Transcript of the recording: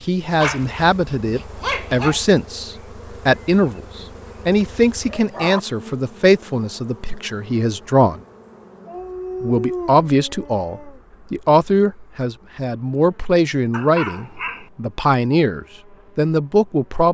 He has inhabited it ever since, at intervals, and he thinks he can answer for the faithfulness of the picture he has drawn. It will be obvious to all, the author has had more pleasure in writing The Pioneers than the book will probably